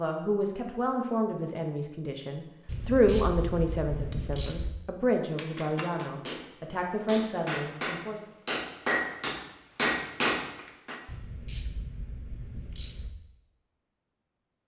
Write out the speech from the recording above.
who was kept well informed of his enemy's condition, threw, on the 27th of December, a bridge over the Garigliano, attacked the French settlers, and forced them.